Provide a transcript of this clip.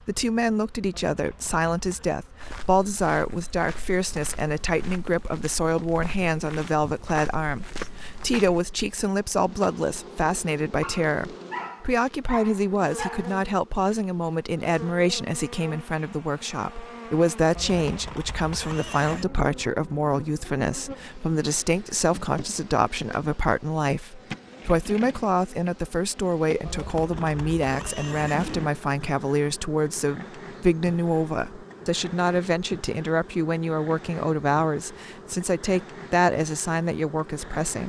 The two men looked at each other, silent as death, Balthazar with dark fierceness and a tightening grip of the soiled-worn hands on the velvet-clad arm. Tito with cheeks and lips all bloodless, fascinated by terror. Preoccupied as he was, he could not help pausing a moment in admiration as he came in front of the workshop. It was that change which comes from the final departure of moral youthfulness, from the distinct self-conscious adoption of a part in life. So I threw my cloth in at the first doorway and took hold of my meat axe and ran after my fine cavaliers towards the Vigna Nuova. I should not have ventured to interrupt you when you are working out of hours, since I take that as a sign that your work is pressing.